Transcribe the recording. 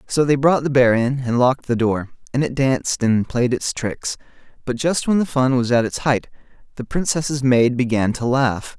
So they brought the bear in and locked the door, and it danced and played its tricks. But just when the fun was at its height, the princess's maid began to laugh.